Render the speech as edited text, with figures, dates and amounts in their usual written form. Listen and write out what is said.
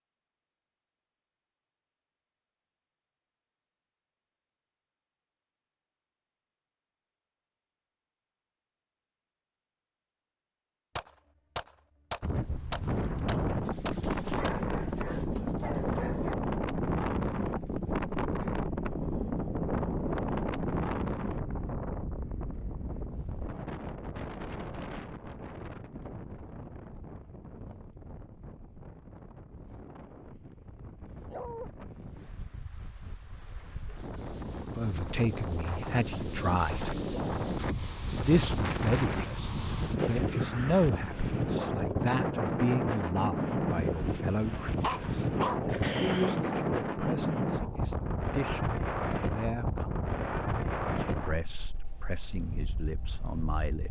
Overtaken me had he tried. This readiness, there is no happiness like that of being loved by your fellow creatures, feeling that your presence is an addition to their comfort. He rest, pressing his lips on my lips.